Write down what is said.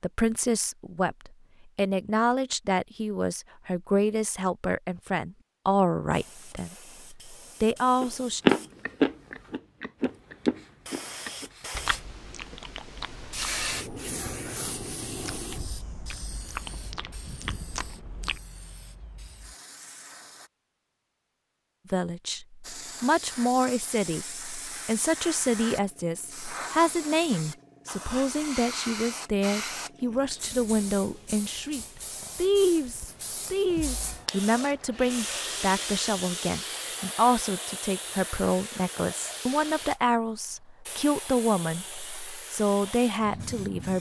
The princess wept and acknowledged that he was her greatest helper and friend. All right, then. They also village, much more a city, and such a city as this has a name. Supposing that she was there, he rushed to the window and shrieked, "Thieves! Thieves!" Remembered to bring back the shovel again, and also to take her pearl necklace. One of the arrows killed the woman, so they had to leave her